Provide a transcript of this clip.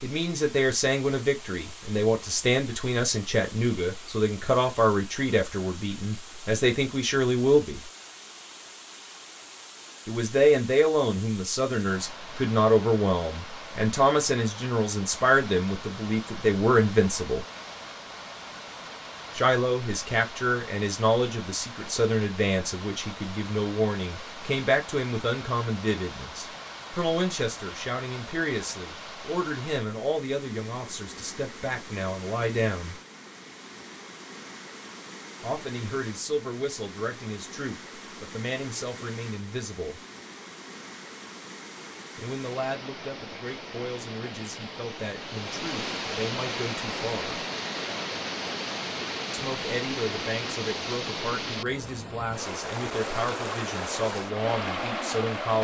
It means that they are sanguine of victory, and they want to stand between us and Chattanooga so they can cut off our retreat after we're beaten, as they think we surely will be. It was they and they alone whom the Southerners could not overwhelm, and Thomas and his generals inspired them with the belief that they were invincible. Shiloh, his capture, and his knowledge of the secret Southern advance of which he could give no warning, came back to him with uncommon vividness. Colonel Winchester, shouting imperiously, ordered him and all the other young officers to step back now and lie down. Often he heard his silver whistle directing his troop, but the man himself remained invisible. And when the lad looked up at the great coils and ridges, he felt that, in truth, they might go too far. Smoke eddied o'er the banks so that it broke apart. He raised his glasses, and with their powerful vision saw the long and deep Southern column